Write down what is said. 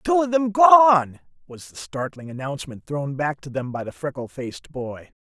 2 of them gone!" was the startling announcement thrown back to them by the freckle-faced boy.